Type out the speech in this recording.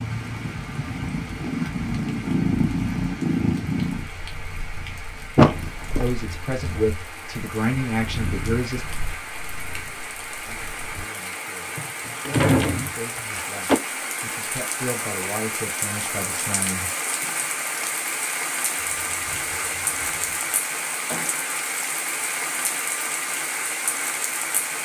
Owes its present width to the grinding action of the irresistible. Which is kept sealed by the water tip furnished by the surrounding.